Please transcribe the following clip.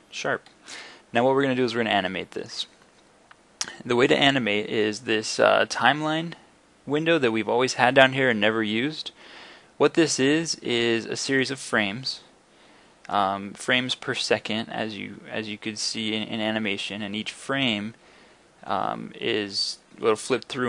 Sharp. Now what we're going to do is we're going to animate this. The way to animate is this timeline window that we've always had down here and never used. What this is a series of frames, frames per second, as you could see in animation, and each frame will flip through